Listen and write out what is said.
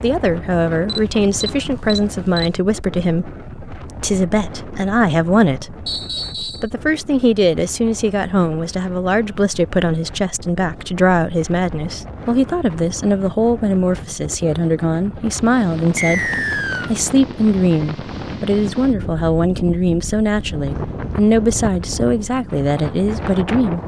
The other, however, retained sufficient presence of mind to whisper to him, "'Tis a bet, and I have won it." But the first thing he did as soon as he got home was to have a large blister put on his chest and back to draw out his madness. While he thought of this and of the whole metamorphosis he had undergone, he smiled and said, "I sleep and dream, but it is wonderful how one can dream so naturally, and know besides so exactly that it is but a dream."